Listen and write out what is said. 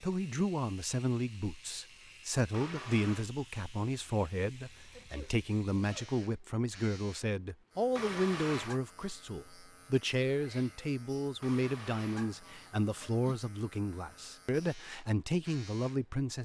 till he drew on the 7-league boots, settled the invisible cap on his forehead, and taking the magical whip from his girdle, said, "All the windows were of crystal, the chairs and tables were made of diamonds, and the floors of looking glass." And taking the lovely princess